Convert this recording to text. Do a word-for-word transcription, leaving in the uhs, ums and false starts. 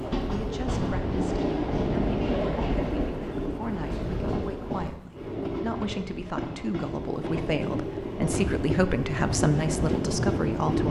We had just practiced, and leaving work before night, we got away quietly, not wishing to be thought too gullible if we failed, and secretly hoping to have some nice little discovery all to